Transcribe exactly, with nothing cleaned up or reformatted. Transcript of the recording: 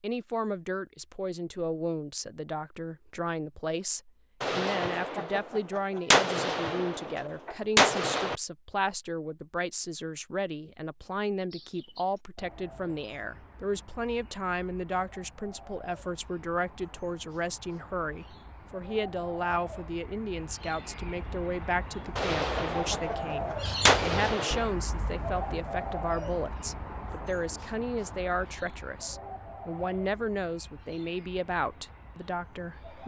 Any form of dirt is poison to a wound, said the doctor, drying the place. And then, after deftly drawing the edges of the wound together, cutting some strips of plaster with the bright scissors ready and applying them to keep all protected from the air. There was plenty of time, and the doctor's principal efforts were directed towards arresting Hurry, for he had to allow for the Indian scouts to make their way back to the camp from which they came. They haven't shown since they felt the effect of our bullets, but they're as cunning as they are treacherous, and one never knows what they may be about. The doctor,